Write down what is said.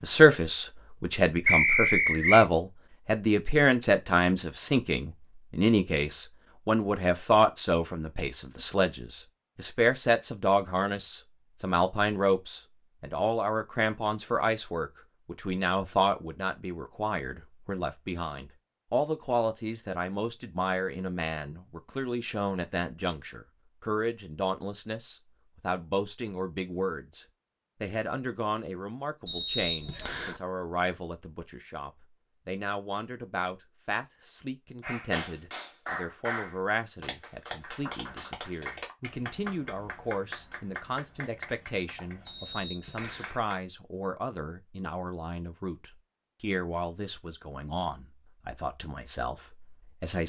The surface, which had become perfectly level, had the appearance at times of sinking. In any case, one would have thought so from the pace of the sledges. The spare sets of dog harness, some alpine ropes, and all our crampons for ice work, which we now thought would not be required, were left behind. All the qualities that I most admire in a man were clearly shown at that juncture: courage and dauntlessness, without boasting or big words. They had undergone a remarkable change since our arrival at the butcher's shop. They now wandered about, fat, sleek, and contented, and their former veracity had completely disappeared. We continued our course in the constant expectation of finding some surprise or other in our line of route. Here, while this was going on, I thought to myself, as I